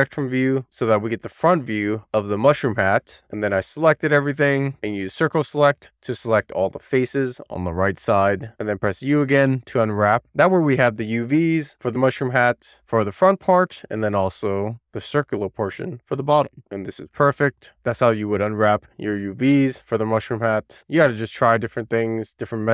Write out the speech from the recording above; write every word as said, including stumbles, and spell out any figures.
from view so that we get the front view of the mushroom hat. And then I selected everything and use circle select to select all the faces on the right side, and then press U again to unwrap. That way we have the U Vs for the mushroom hat for the front part, and then also the circular portion for the bottom. And this is perfect. That's how you would unwrap your U Vs for the mushroom hat. You got to just try different things, different methods.